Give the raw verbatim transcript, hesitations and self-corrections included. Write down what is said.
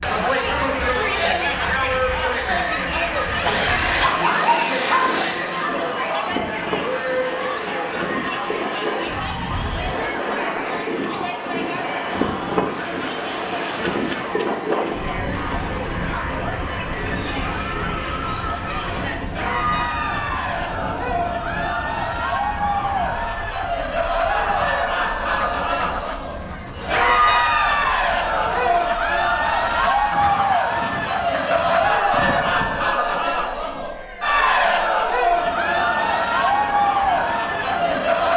(no speech)